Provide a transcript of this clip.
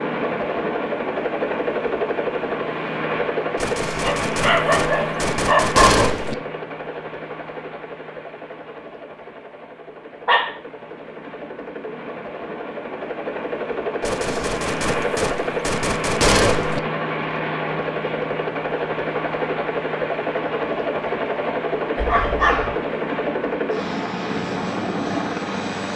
(no speech)